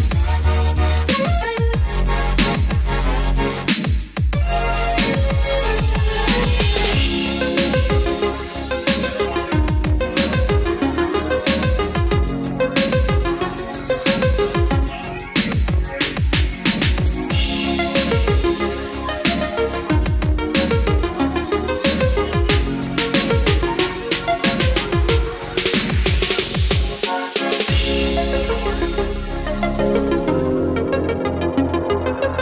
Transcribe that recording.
(no speech)